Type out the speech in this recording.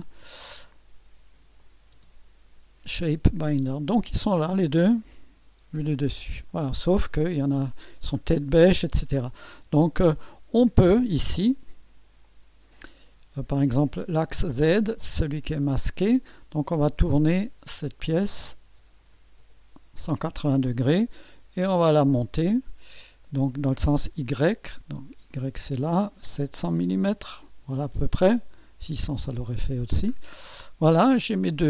Shape Binder. Donc ils sont là les deux vus de dessus. Voilà, sauf qu'il y en a qui sont tête bêche, etc. Donc on peut ici, par exemple l'axe Z, c'est celui qui est masqué. Donc on va tourner cette pièce 180 degrés et on va la monter donc dans le sens Y. Donc Y c'est là, 700 mm, voilà à peu près. 600 ça l'aurait fait aussi. Voilà, j'ai mes deux